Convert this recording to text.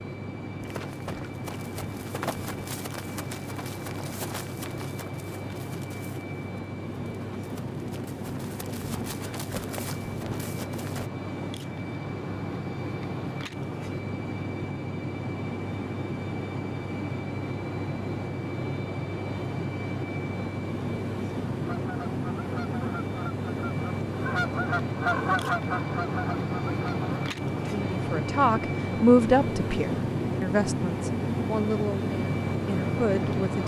For a talk, moved up to Pierre. Investments. One little old man in a hood with a